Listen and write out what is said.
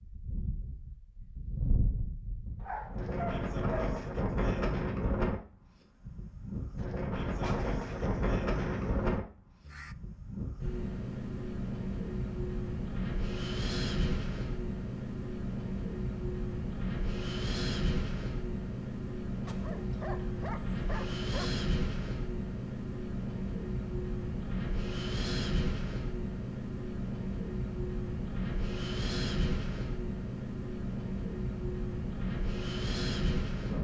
(no speech)